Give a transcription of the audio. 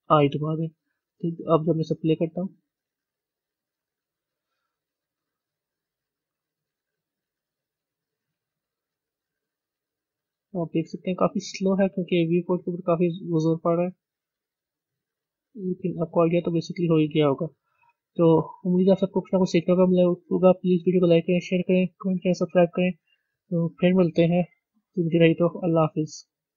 आई तो आ गए। ठीक, अब जब मैं सब प्ले करता हूँ आप देख सकते हैं काफी स्लो है क्योंकि व्यू पोर्ट के ऊपर काफी जोर पड़ रहा है, लेकिन आपको आइडिया तो बेसिकली हो ही गया होगा। तो उम्मीद है सबको कुछ ना कुछ सीखने का मिला होगा। प्लीज वीडियो को लाइक करें, शेयर करें, कमेंट करें, सब्सक्राइब करें। तो फिर मिलते हैं, तो अल्लाह हाफिज।